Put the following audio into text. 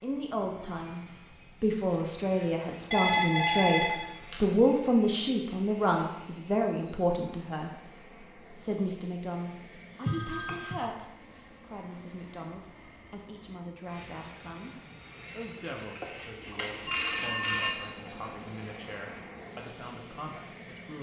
In the old times, before Australia had started in the trade, the wool from the sheep on the runs was very important to her," said Mr. McDonald. "Are you badly hurt?" cried Mrs. McDonald, as each mother dragged out a son. "Those devils!" says the Wolf, pulling him up and propping him in a chair, by the sound of combat, which grew